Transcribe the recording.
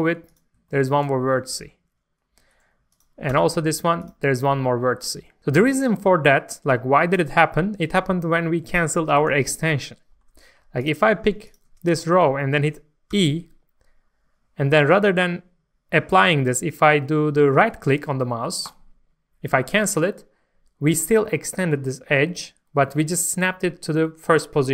it, there's one more vertex. And also this one, there's one more vertex. So the reason for that, like why did it happen? It happened when we canceled our extension. Like if I pick this row and then hit E, and then rather than applying this, if I do the right click on the mouse, if I cancel it, we still extended this edge, but we just snapped it to the first position.